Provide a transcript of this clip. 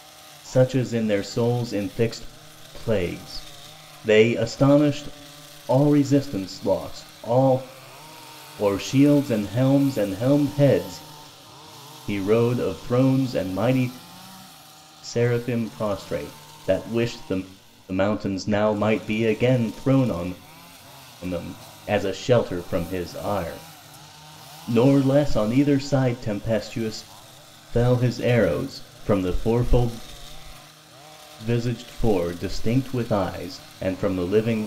such as in their souls infixed plagues. They astonished, all resistance lost, all o'er shields and helmed heads. He rode of thrones and mighty seraphim prostrate, that wished the mountains now might be again thrown on them, as a shelter from his ire. Nor less on either side tempestuous fell his arrows, from the fourfold visaged four, distinct with eyes, and from the living